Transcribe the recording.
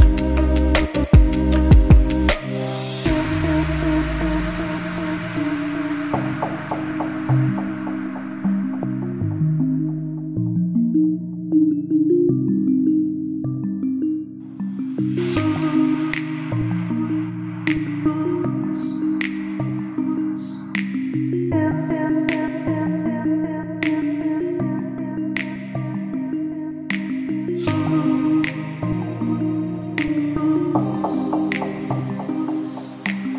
(no speech)